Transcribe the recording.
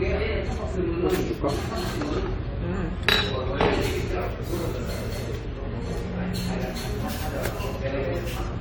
(no speech)